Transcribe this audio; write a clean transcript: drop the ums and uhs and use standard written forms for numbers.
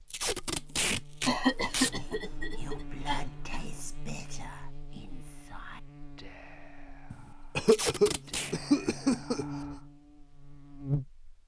Your blood tastes better inside. Dare.